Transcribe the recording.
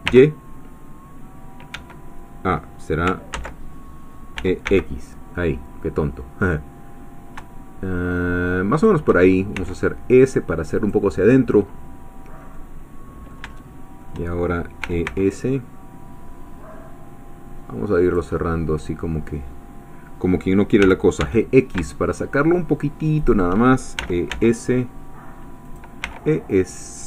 Y. Ah, será X. Ahí, qué tonto. Más o menos por ahí. Vamos a hacer S para hacer un poco hacia adentro. Y ahora S. Vamos a irlo cerrando así como quien no quiere la cosa. GX para sacarlo un poquitito nada más. ES.